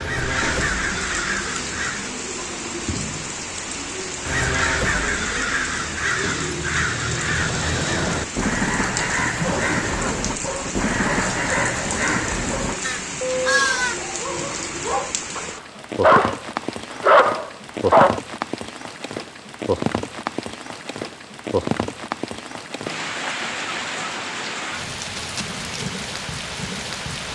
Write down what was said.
(no speech)